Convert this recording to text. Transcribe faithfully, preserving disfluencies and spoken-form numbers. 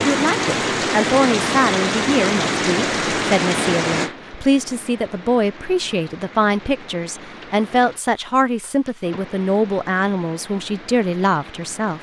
You'd like it, and Thorny's father will be here next week," said Miss Celia, pleased to see that the boy appreciated the fine pictures and felt such hearty sympathy with the noble animals whom she dearly loved herself.